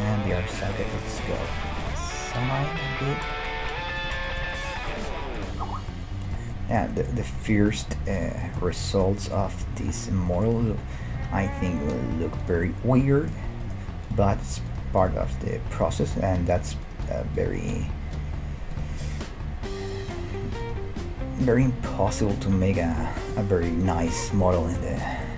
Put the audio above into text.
And the other side that looks good. Semi-good. Yeah, the first results of this model I think will look very weird, but it's part of the process, and that's very impossible to make a very nice model in the